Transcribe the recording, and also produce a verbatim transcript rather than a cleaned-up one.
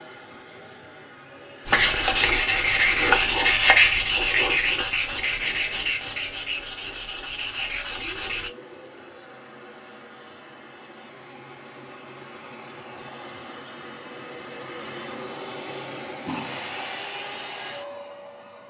(no speech)